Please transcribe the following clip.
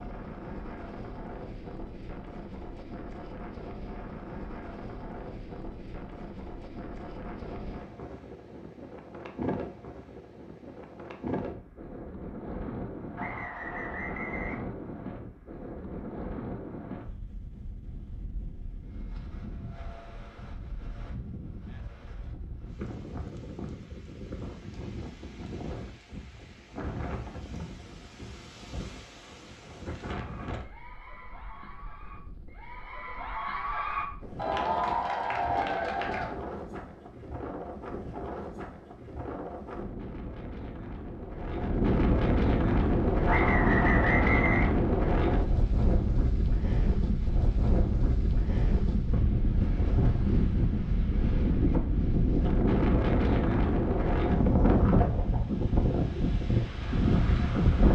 (no speech)